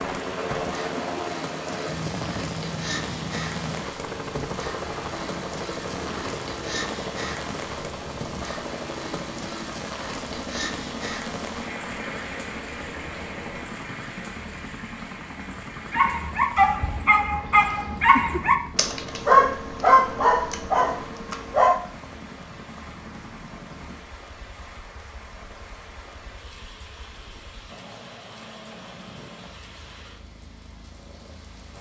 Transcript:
(no speech)